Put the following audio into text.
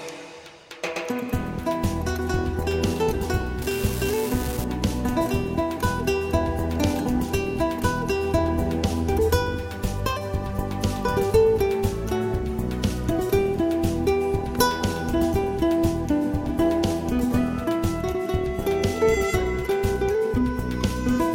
(no speech)